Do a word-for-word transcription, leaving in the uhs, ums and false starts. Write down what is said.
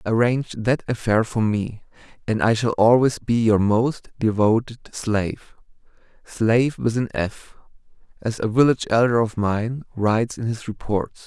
arrange that affair for me, and I shall always be your most devoted slave. Slave with an F, as a village elder of mine writes in his reports.